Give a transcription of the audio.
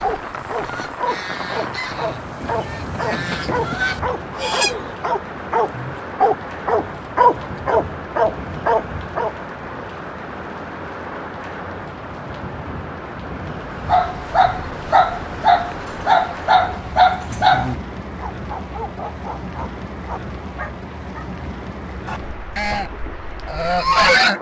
(no speech)